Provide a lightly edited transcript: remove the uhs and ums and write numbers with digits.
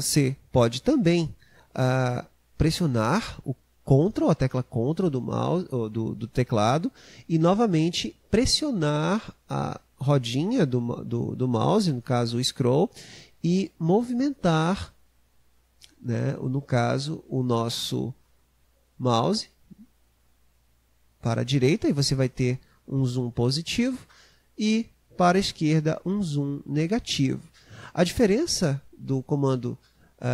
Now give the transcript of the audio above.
Você pode também pressionar o Ctrl, a tecla Ctrl do mouse, do teclado, e novamente pressionar a rodinha do mouse, no caso o scroll, e movimentar, né, no caso, o nosso mouse para a direita, e você vai ter um zoom positivo, e para a esquerda um zoom negativo. A diferença do comando